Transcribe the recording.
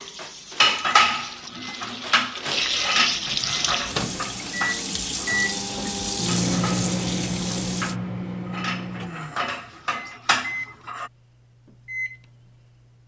(no speech)